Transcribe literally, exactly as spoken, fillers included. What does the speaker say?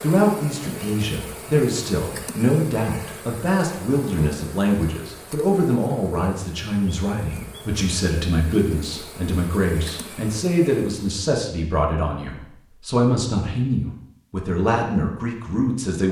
Throughout Eastern Asia, there is still, no doubt, a vast wilderness of languages, but over them all rides the Chinese writing. But you said it to my goodness and to my grace, and say that it was necessity brought it on you. So I must not hang you, with their Latin or Greek roots as they